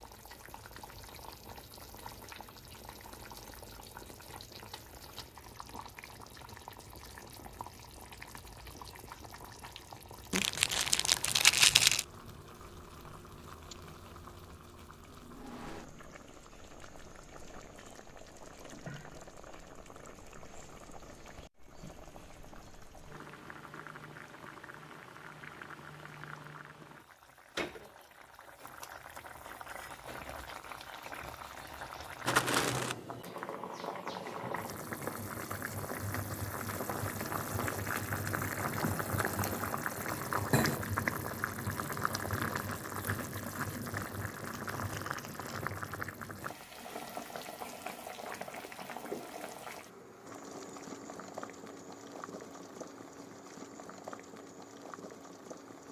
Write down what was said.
(no speech)